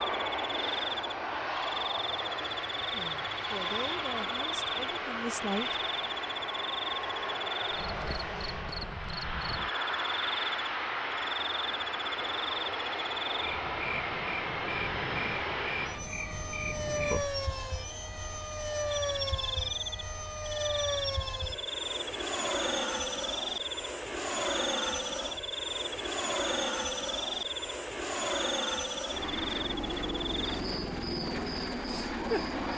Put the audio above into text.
Almost everything is light.